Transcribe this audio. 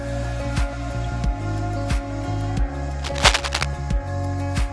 (no speech)